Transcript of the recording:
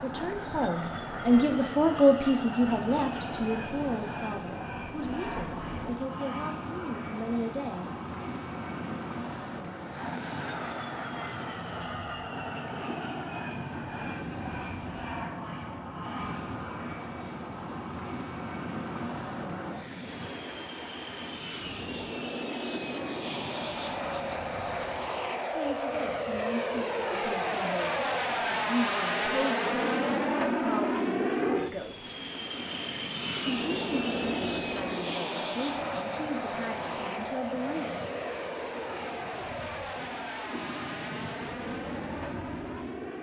Return home, and give the 4 gold pieces you have left to your poor old father, who is weeping because he has not seen you for many a day." Due to this, when one speaks of a person who is goofy, crazy, he calls him a goat. He hastened to the room where the tiger and the goat were sleeping, and he's the tiger came and killed the women.